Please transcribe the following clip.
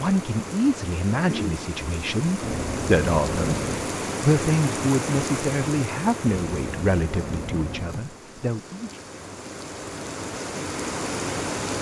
"One can easily imagine a situation," said Arthur, "where things would necessarily have no weight relatively to each other, though each